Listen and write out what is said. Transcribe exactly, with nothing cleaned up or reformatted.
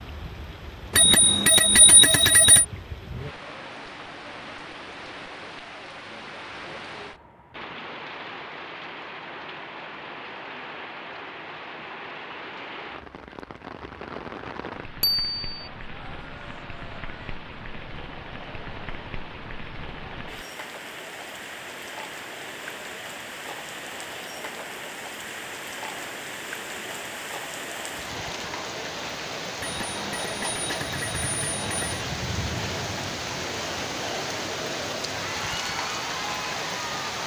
(no speech)